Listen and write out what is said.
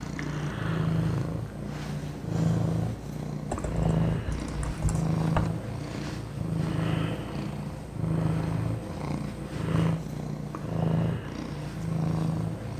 (no speech)